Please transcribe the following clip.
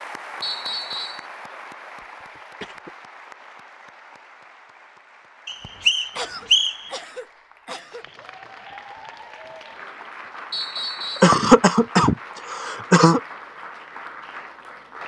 (no speech)